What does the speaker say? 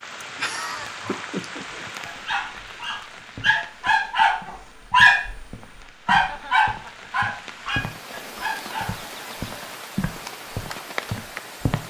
(no speech)